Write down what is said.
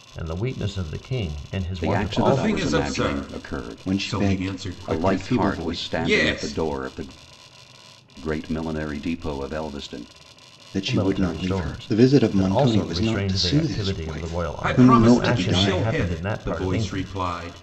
and the weakness of the king and his wife. The thing is absurd occurred when she begged. A light cart was standing at the door of the great millinery depot of Elveston. That she would not leave her. The visit of Montoni was not to soothe his wife, whom we know to be dying. The voice replied.